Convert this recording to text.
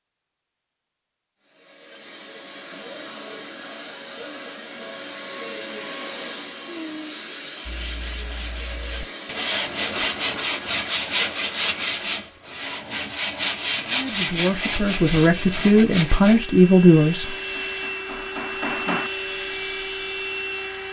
His worshippers with rectitude and punished evildoers.